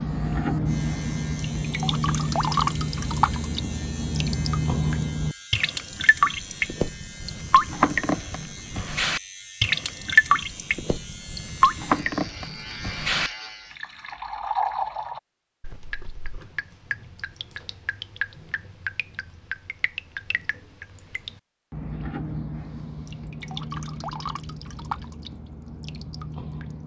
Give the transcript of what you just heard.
(no speech)